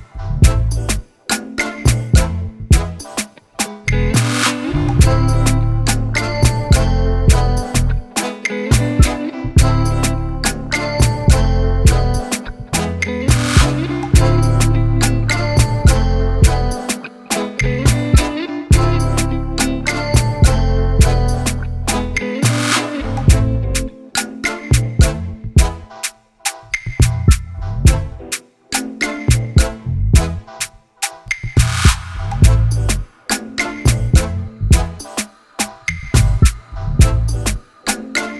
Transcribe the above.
(no speech)